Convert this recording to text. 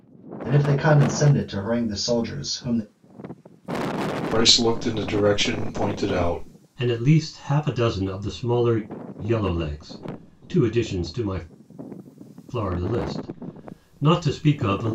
And if they come and send it to harangue the soldiers whom Price looked in the direction pointed out. And at least half a dozen of the smaller yellow legs, 2 additions to my Florida list. Not to speak of